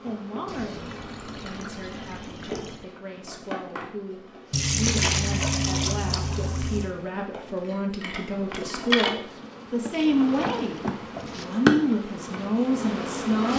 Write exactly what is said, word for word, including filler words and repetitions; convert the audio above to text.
Oh my, answered Happy Jack the Gray Squirrel, who knew never laughed at Peter Rabbit for wanting to go to school the same way, running with his nose in the snow